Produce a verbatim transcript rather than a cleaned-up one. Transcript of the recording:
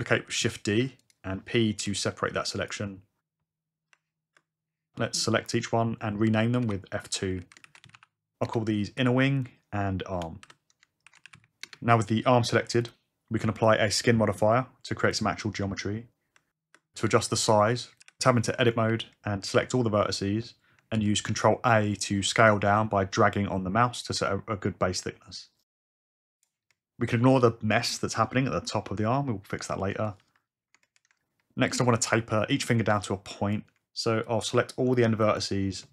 Okay, Shift D and P to separate that selection. Let's select each one and rename them with F two. I'll call these inner wing and arm. Now with the arm selected, we can apply a skin modifier to create some actual geometry. To adjust the size, tab into edit mode and select all the vertices and use control A to scale down by dragging on the mouse to set a, a good base thickness. We can ignore the mess that's happening at the top of the arm, we'll fix that later. Next I want to taper each finger down to a point, so I'll select all the end vertices